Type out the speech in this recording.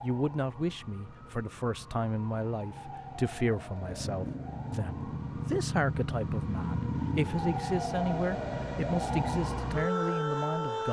You would not wish me, for the first time in my life, to fear for myself, them. This archetype of man, if it exists anywhere, it must exist eternally in the mind of God.